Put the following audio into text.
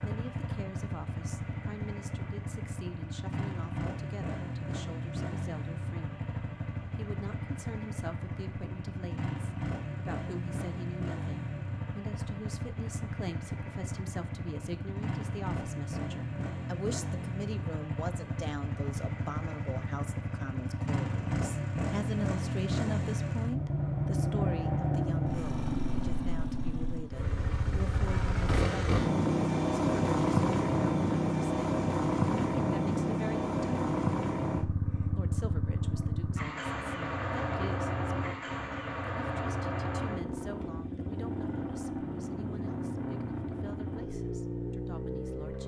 Many of the cares of office the Prime Minister did succeed in shuffling off altogether onto the shoulders of his elder friend. He would not concern himself with the appointment of ladies, about whom he said he knew nothing, and as to whose fitness and claims he professed himself to be as ignorant as the office messenger. I wish the committee room wasn't down those abominable House of Commons corridors. As an illustration of this point, the story of the young girl, which is now to be related, will afford you a that makes it a very long time. Lord Silverbridge was the Duke's eldest son. That is, but we've trusted to two men so long that we don't know how to suppose anyone else big enough to fill their places. Mr. Daubeny's lordship